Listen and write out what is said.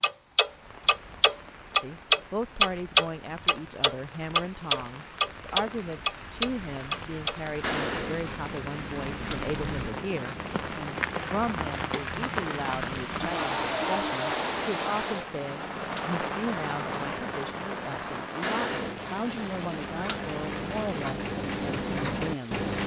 See? Both parties going after each other, hammer and tongs, the arguments to him being carried on at the very top of one's voice to enable him to hear, and from him being equally loud in the excitement of the discussion, he has often said, "I see now that my position was absolutely rotten. Lounging over on the ground floor is more or less as good as a museum."